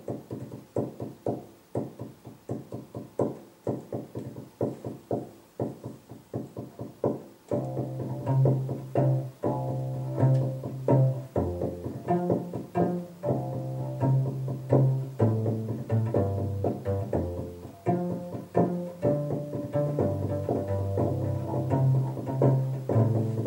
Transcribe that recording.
(no speech)